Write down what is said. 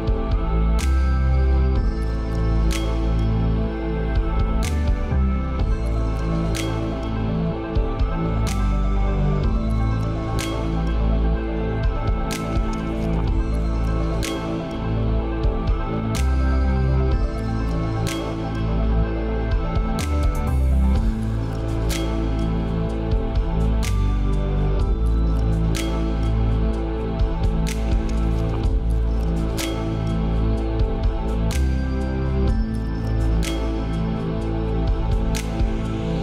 (no speech)